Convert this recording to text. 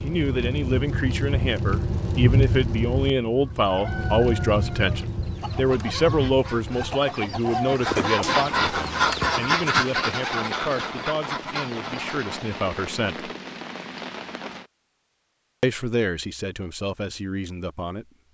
He knew that any living creature in a hamper, even if it be only an old fowl, always draws attention. There would be several loafers, most likely, who would notice that he had a fox with him, and even if he left the hamper in the cart, the dogs at the inn would be sure to sniff out her scent. "Eyes for theirs," he said to himself as he reasoned upon it.